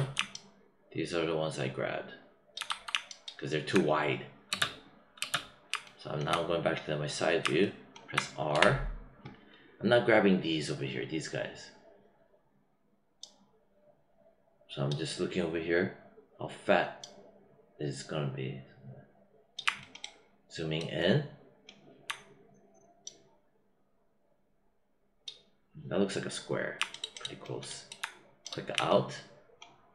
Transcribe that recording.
These are the ones I grabbed because they're too wide. So I'm now going back to my side view. Press R. I'm not grabbing these over here, these guys. So I'm just looking over here, how fat is gonna be. Zooming in. That looks like a square, pretty close. Click out.